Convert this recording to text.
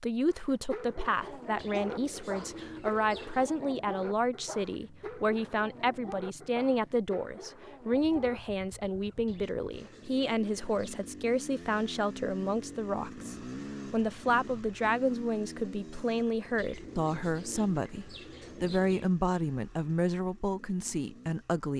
The youth who took the path that ran eastwards arrived presently at a large city, where he found everybody standing at the doors, wringing their hands and weeping bitterly. He and his horse had scarcely found shelter amongst the rocks, when the flap of the dragon's wings could be plainly heard. Saw her somebody, the very embodiment of miserable conceit and ugly